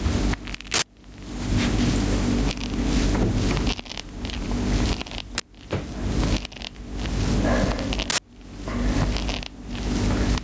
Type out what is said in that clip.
(no speech)